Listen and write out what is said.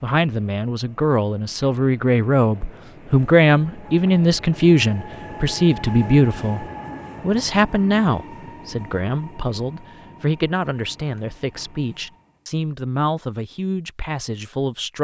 Behind the man was a girl in a silvery grey robe, whom Graham, even in this confusion, perceived to be beautiful. "What has happened now?" said Graham, puzzled, for he could not understand their thick speech. It seemed the mouth of a huge passage full of